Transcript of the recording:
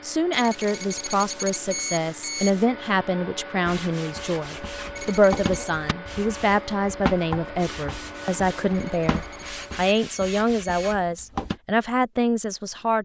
Soon after this prosperous success, an event happened which crowned Henry's joy, the birth of a son, who was baptized by the name of Edward, as I couldn't bear. I ain't so young as I was, and I've had things as was hard